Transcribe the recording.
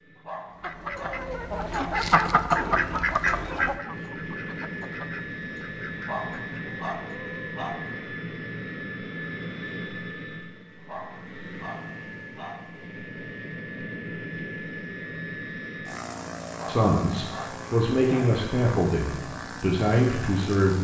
Sons was making a scaffolding designed to serve